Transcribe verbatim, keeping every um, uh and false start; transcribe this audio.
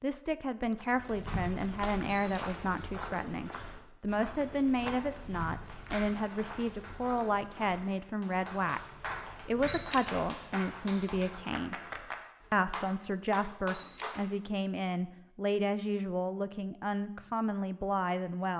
This stick had been carefully trimmed and had an air that was not too threatening. The most had been made of its knots, and it had received a coral-like head made from red wax. It was a cudgel, and it seemed to be a cane. Asked on Sir Jasper as he came in, late as usual, looking uncommonly blithe and well.